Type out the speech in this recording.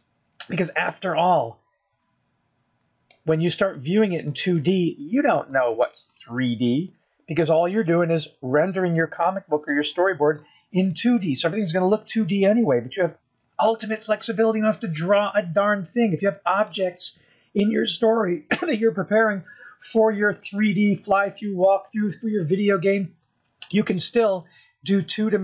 Because after all, when you start viewing it in 2D, you don't know what's 3D, because all you're doing is rendering your comic book or your storyboard in 2D. So everything's going to look 2D anyway, but you have ultimate flexibility. You don't have to draw a darn thing. If you have objects in your story that you're preparing for your 3D fly-through, walk-through, for your video game, you can still do 2-dimensional